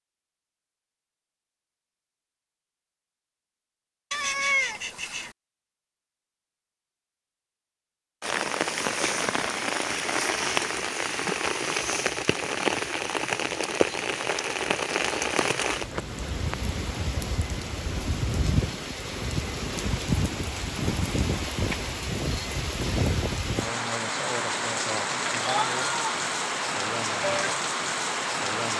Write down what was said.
(no speech)